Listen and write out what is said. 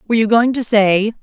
Were you going to say,